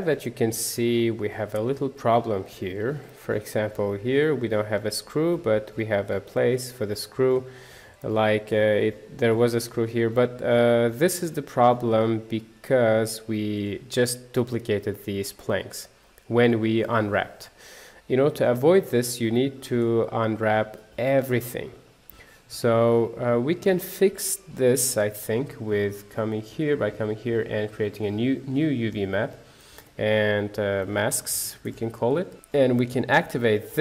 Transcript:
That you can see we have a little problem here. For example, here we don't have a screw, but we have a place for the screw. There was a screw here, but this is the problem because we just duplicated these planks when we unwrapped. You know, to avoid this, you need to unwrap everything. So we can fix this, I think, with coming here and creating a new UV map and masks, we can call it, and we can activate this.